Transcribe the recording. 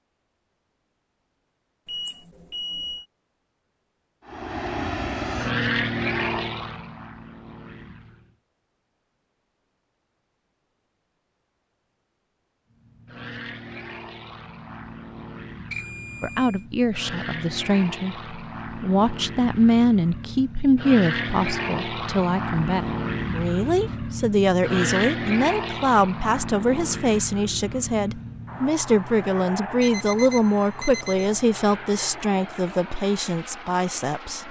Were out of earshot of the stranger. "Watch that man and keep him here if possible, till I come back." "Really?" said the other easily, and then a cloud passed over his face and he shook his head. Mr. Briggerland breathed a little more quickly as he felt the strength of the patient's biceps.